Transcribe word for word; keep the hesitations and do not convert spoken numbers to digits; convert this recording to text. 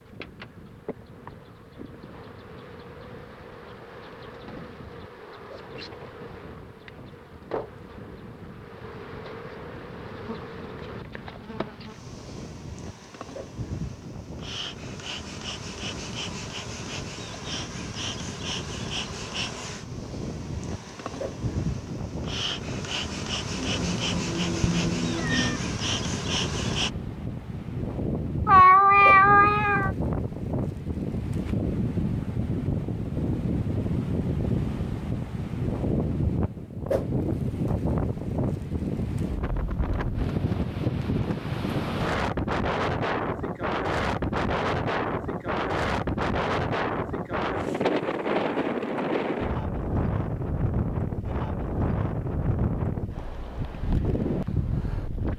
(no speech)